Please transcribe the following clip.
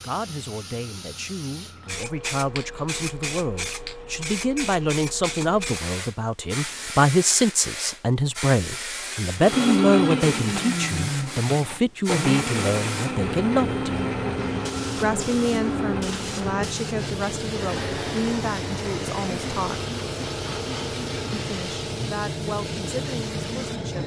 God has ordained that you, and every child which comes into the world, should begin by learning something of the world about him by his senses and his brain. And the better you learn what they can teach you, the more fit you will be to learn what they cannot do. Grasping the end firmly, the lad shook out the rest of the rope, leaning back until it was almost taut. He finished, that, while considering his horsemanship,